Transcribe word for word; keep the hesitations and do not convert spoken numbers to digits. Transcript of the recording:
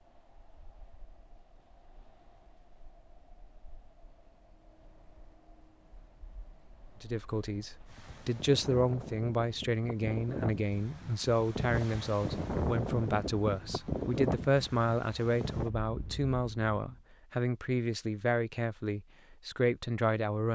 To difficulties, did just the wrong thing by straining again and again, and so, tiring themselves, went from bad to worse. We did the first mile at a rate of about two miles an hour, having previously very carefully scraped and dried our